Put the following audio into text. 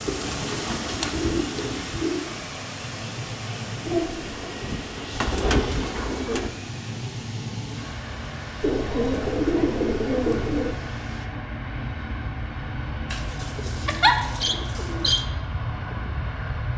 (no speech)